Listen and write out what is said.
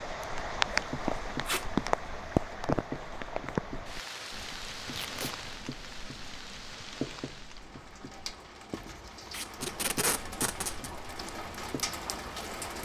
(no speech)